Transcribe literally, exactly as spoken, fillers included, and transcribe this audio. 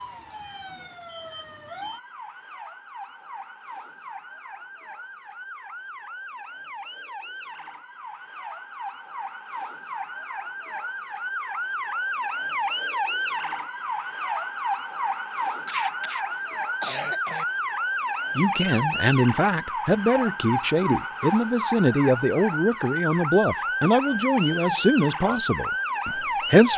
You can, and in fact, had better keep shady, in the vicinity of the old rookery on the bluff, and I will join you as soon as possible. Hence